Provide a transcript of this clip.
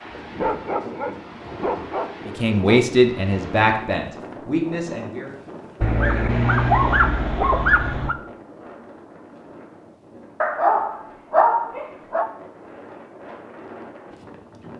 Became wasted and his back bent. Weakness and weary.